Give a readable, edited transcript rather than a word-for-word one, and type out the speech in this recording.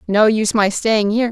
No use my staying here.